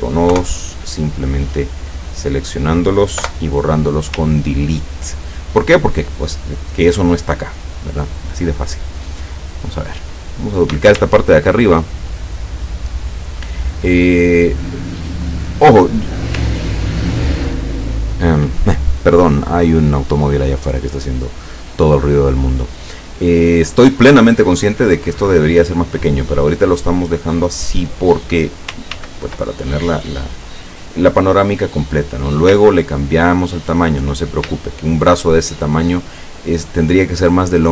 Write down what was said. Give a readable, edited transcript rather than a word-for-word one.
nodos, simplemente seleccionándolos y borrándolos con delete. ¿Por qué? Porque pues que eso no está acá, ¿verdad? Así de fácil. Vamos a ver, vamos a duplicar esta parte de acá arriba. Ojo, perdón, hay un automóvil allá afuera que está haciendo todo el ruido del mundo. Estoy plenamente consciente de que esto debería ser más pequeño, pero ahorita lo estamos dejando así porque pues para tener la panorámica completa, ¿no? Luego le cambiamos el tamaño, no se preocupe, que un brazo de ese tamaño tendría que ser más de lo